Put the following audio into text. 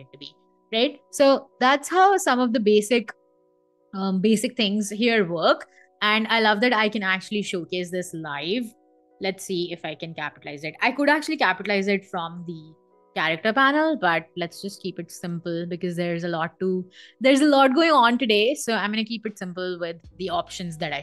to be, right? So that's how some of the basic things here work. And I love that I can actually showcase this live. Let's see if I can capitalize it. I could actually capitalize it from the character panel, but let's just keep it simple because there's a lot going on today. So I'm going to keep it simple with the options that I